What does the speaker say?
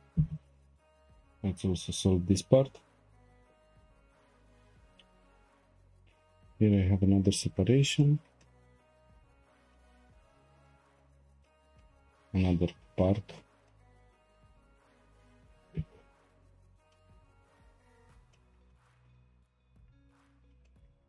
Let's also solve this part. Here I have another separation, another part.